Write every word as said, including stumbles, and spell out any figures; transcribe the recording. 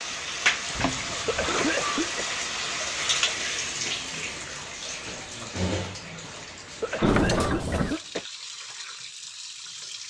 (no speech)